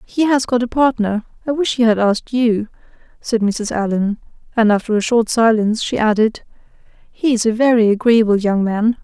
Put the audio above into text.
"He has got a partner. I wish he had asked you," said Mrs. Allen, and after a short silence she added, "He is a very agreeable young man.